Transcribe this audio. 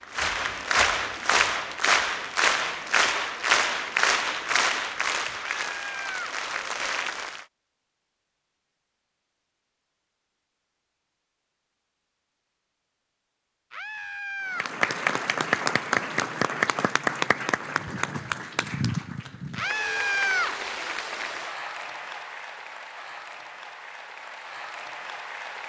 (no speech)